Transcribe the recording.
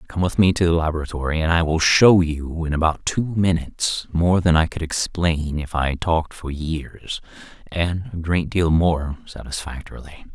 Come with me to the laboratory, and I will show you in about 2 minutes more than I could explain if I talked for years, and a great deal more satisfactorily.